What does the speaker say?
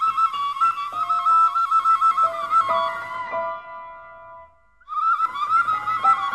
(no speech)